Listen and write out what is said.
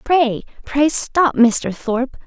Pray stop, Mr. Thorpe.